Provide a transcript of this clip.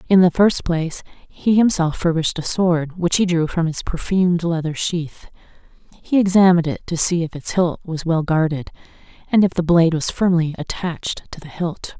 In the first place, he himself furbished a sword, which he drew from his perfumed leather sheath. He examined it to see if its hilt was well guarded, and if the blade was firmly attached to the hilt.